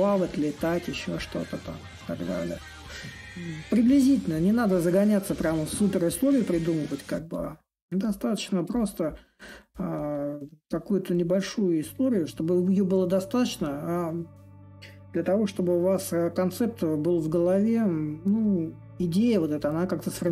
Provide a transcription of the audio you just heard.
плавать, летать, еще что-то там и так далее. Приблизительно, не надо загоняться прямо в супер историю придумывать, как бы. Достаточно просто какую-то небольшую историю, чтобы ее было достаточно, для того, чтобы у вас концепт был в голове, идея вот эта, она как-то сформировалась.